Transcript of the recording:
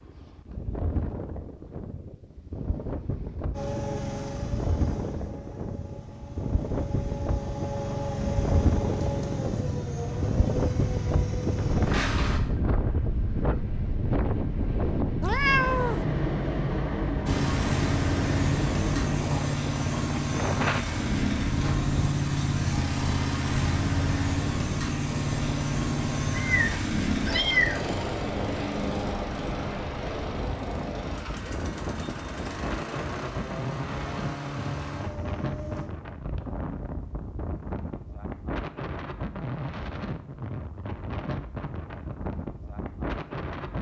(no speech)